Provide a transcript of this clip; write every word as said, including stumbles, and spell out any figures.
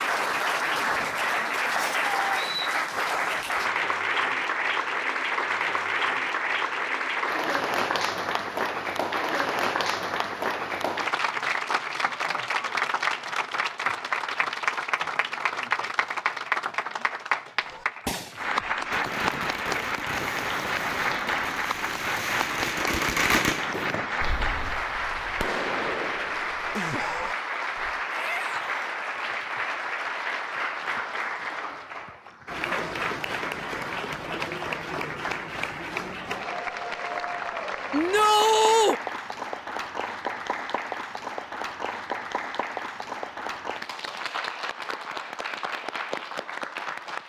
No!